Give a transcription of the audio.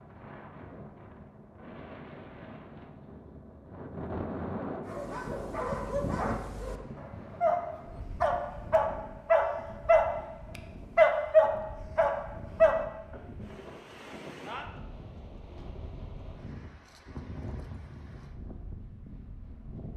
(no speech)